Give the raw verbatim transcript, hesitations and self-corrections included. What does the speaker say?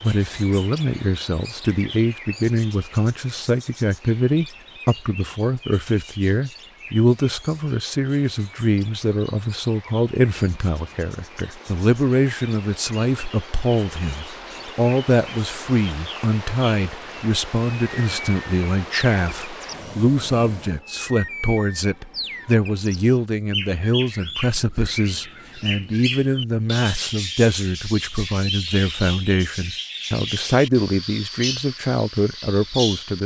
But if you will limit yourselves to the age beginning with conscious psychic activity, up to the fourth or fifth year, you will discover a series of dreams that are of a so-called infantile character. The liberation of its life appalled him. All that was free, untied, responded instantly like chaff. Loose objects fled towards it. There was a yielding in the hills and precipices, and even in the mass of desert which provided their foundation. How decidedly these dreams of childhood are opposed to this